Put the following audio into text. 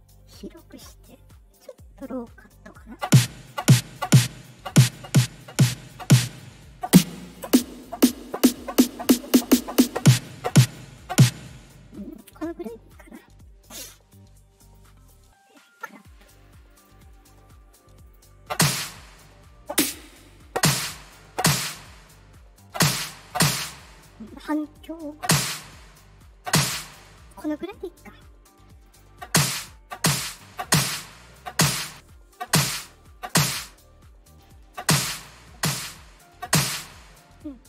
広くしてちょっとローカットかな。このぐらいかな。反響このぐらいでいいか。